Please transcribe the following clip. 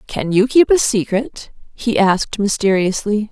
"Can you keep a secret?" he asked mysteriously.